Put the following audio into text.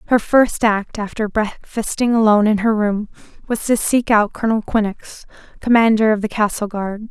Her first act after breakfasting alone in her room was to seek out Colonel Quinnox, commander of the castle guard.